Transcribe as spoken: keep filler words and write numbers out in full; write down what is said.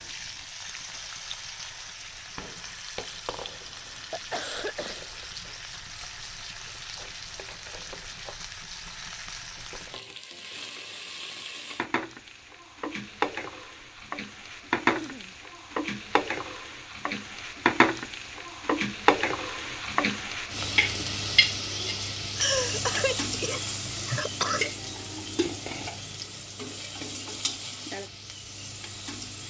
Dale.